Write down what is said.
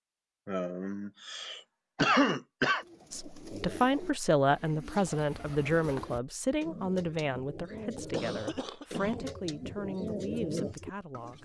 Um, To find Priscilla and the president of the German club sitting on the divan with their heads together, frantically turning the leaves of the catalog.